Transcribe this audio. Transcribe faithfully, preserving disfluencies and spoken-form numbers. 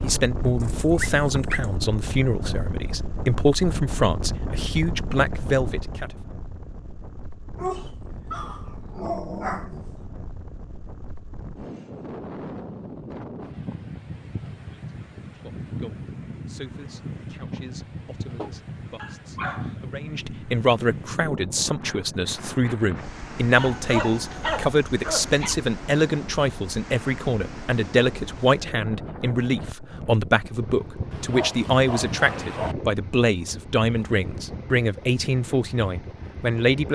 He spent more than four thousand pounds on the funeral ceremonies, importing from France a huge black velvet cataphal. Sofas, couches, ottomans, busts, arranged in rather a crowded sumptuousness through the room, enamelled tables covered with expensive and elegant trifles in every corner, and a delicate white hand in relief on the back of a book, to which the eye was attracted by the blaze of diamond rings, spring of eighteen forty-nine, when Lady